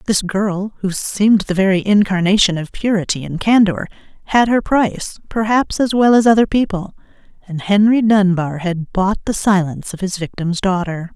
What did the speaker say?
This girl, who seemed the very incarnation of purity and candor, had her price, perhaps as well as other people, and Henry Dunbar had bought the silence of his victim's daughter.